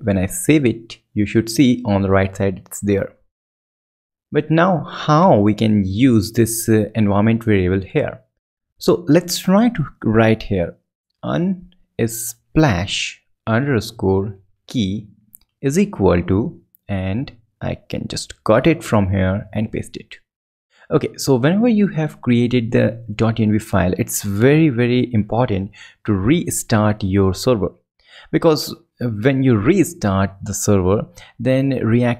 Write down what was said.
when I save it, you should see on the right side it's there. But now how we can use this environment variable here? So let's try to write here unsplash_key is equal to, and I can just cut it from here and paste it. Okay, so whenever you have created the .env file, it's very important to restart your server, because when you restart the server, then React